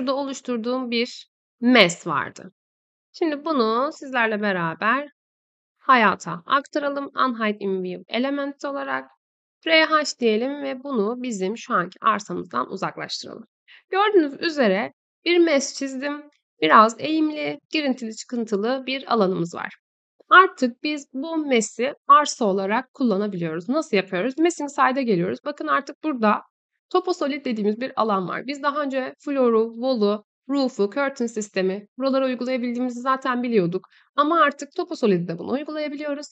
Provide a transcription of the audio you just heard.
Burada oluşturduğum bir MES vardı. Şimdi bunu sizlerle beraber hayata aktaralım. Unhide in view element olarak RH diyelim ve bunu bizim şu anki arsamızdan uzaklaştıralım. Gördüğünüz üzere bir MES çizdim. Biraz eğimli, girintili çıkıntılı bir alanımız var. Artık biz bu MES'i arsa olarak kullanabiliyoruz. Nasıl yapıyoruz? Messing side'a geliyoruz. Bakın artık burada toposolid dediğimiz bir alan var. Biz daha önce floor'u, wall'u, roof'u, curtain sistemi buraları uygulayabildiğimizi zaten biliyorduk. Ama artık toposolid'de bunu uygulayabiliyoruz.